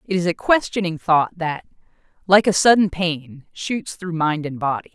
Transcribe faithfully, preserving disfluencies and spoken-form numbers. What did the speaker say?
It is a questioning thought that, like a sudden pain, shoots through mind and body.